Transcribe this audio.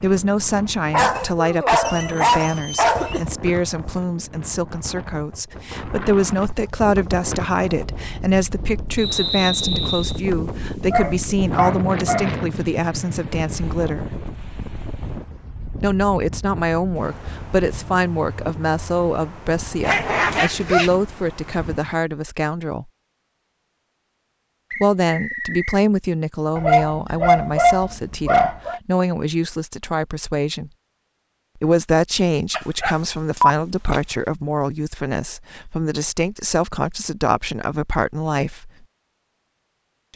There was no sunshine to light up the splendour of banners, and spears, and plumes, and silken surcoats, but there was no thick cloud of dust to hide it, and as the picked troops advanced into close view, they could be seen all the more distinctly for the absence of dancing glitter. No, it's not my own work, but it's fine work of Massot of Brescia. I should be loath for it to cover the heart of a scoundrel. Well then, to be plain with you, Niccolò mio, I want it myself, said Tito, knowing it was useless to try persuasion. It was that change which comes from the final departure of moral youthfulness, from the distinct self-conscious adoption of a part in life.